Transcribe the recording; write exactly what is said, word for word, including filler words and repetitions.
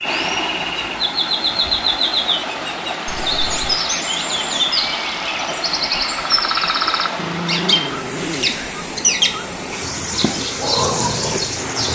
(no speech)